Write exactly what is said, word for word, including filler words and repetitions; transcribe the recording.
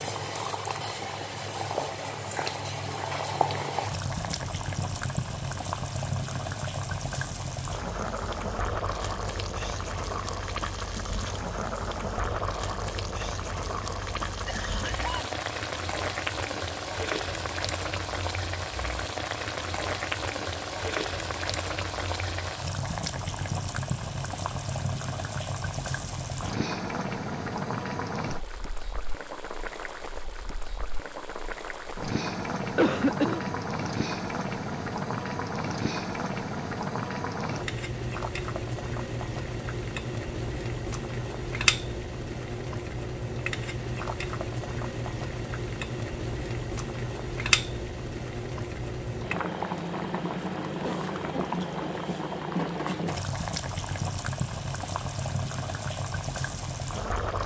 (no speech)